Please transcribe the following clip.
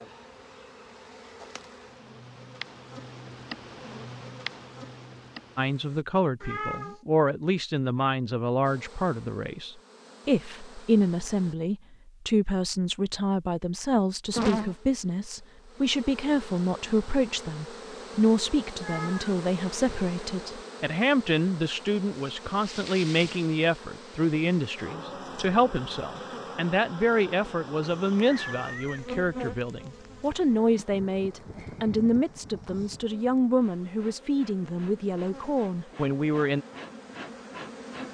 Minds of the colored people, or at least in the minds of a large part of the race. If, in an assembly, two persons retire by themselves to speak of business, we should be careful not to approach them, nor speak to them until they have separated. At Hampton, the student was constantly making the effort, through the industries, to help himself, and that very effort was of immense value in character building. What a noise they made, and in the midst of them stood a young woman who was feeding them with yellow corn. When we were in